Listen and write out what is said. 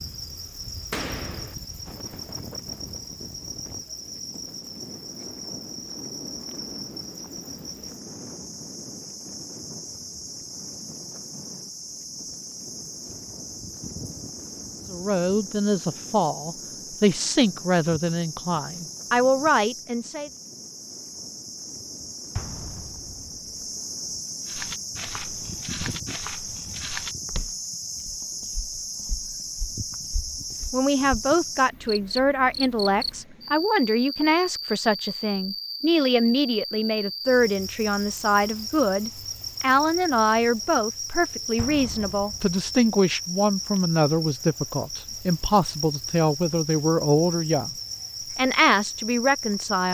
Road, then as a fall. They sink rather than incline. I will write and say... When we have both got to exert our intellects, I wonder you can ask for such a thing. Neely immediately made a third entry on the side of good. Alan and I are both perfectly reasonable. To distinguish one from another was difficult. Impossible to tell whether they were old or young. And asked to be reconciled.